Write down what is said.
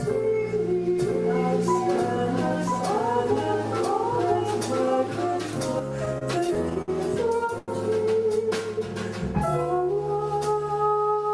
(no speech)